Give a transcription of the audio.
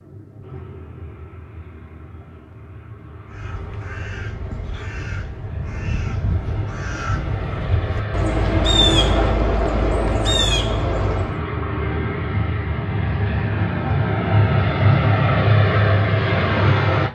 (no speech)